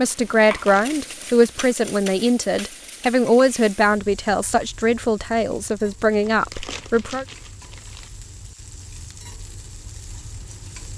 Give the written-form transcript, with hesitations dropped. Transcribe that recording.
Mr. Gradgrind, who was present when they entered, having always heard Bounderby tell such dreadful tales of his bringing up, reproached